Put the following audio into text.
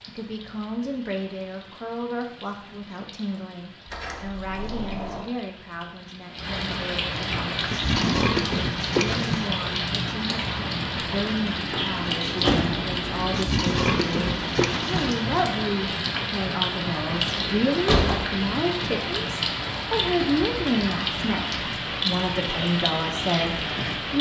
It could be combed and braided or curled or fluffed without tingling, and Raggedy Ann was very proud when Jeanette came and waved her arms. Sweet and warm just in her time, Billy Mink cried as he ran towards all the toys in the room. "How lovely!" cried all the dolls. "Really? Live kittens? I heard Ling Ling last night," one of the pretty dolls said.